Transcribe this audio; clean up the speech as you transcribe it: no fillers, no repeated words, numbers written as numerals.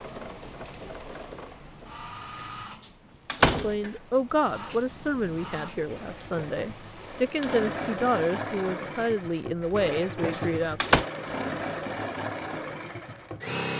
Oh god, what a sermon we had here last Sunday. Dickens and his 2 daughters, who were decidedly in the way as we agreed out to.